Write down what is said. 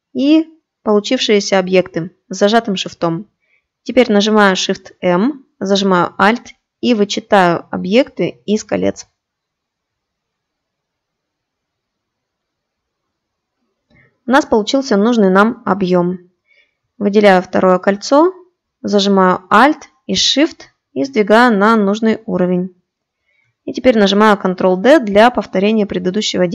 и получившиеся объекты с зажатым шифтом. Теперь нажимаю Shift-M, зажимаю Alt и вычитаю объекты из колец. У нас получился нужный нам объем. Выделяю второе кольцо, зажимаю Alt и Shift и сдвигаю на нужный уровень. И теперь нажимаю Ctrl-D для повторения предыдущего действия.